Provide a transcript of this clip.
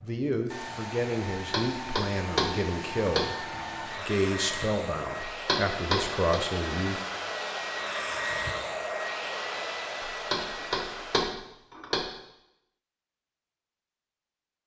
The youth, forgetting his neat plan on getting killed, gaze spellbound after his crossing youth.